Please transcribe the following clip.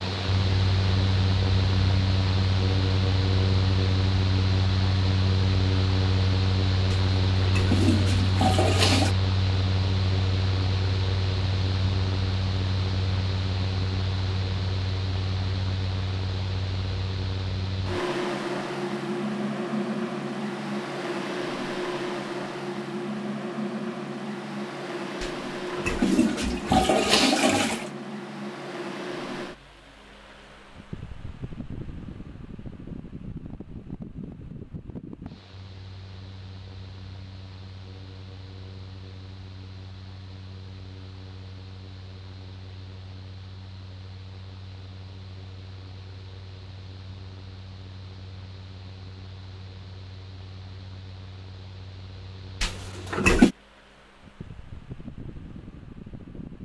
(no speech)